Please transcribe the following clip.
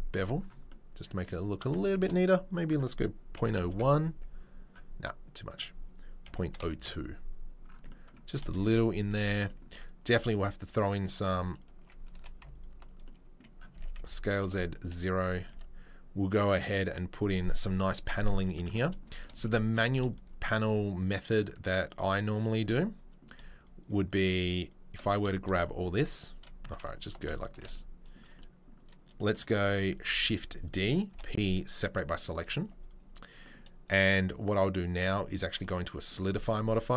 bevel, just to make it look a little bit neater. Maybe let's go 0.01. Nah, too much. 0.02. Just a little in there. Definitely we'll have to throw in some scale Z0. We'll go ahead and put in some nice paneling in here. So the manual panel method that I normally do would be, if I were to grab all this, all right, just go like this. Let's go Shift D, P, separate by selection. And what I'll do now is actually go into a solidify modifier.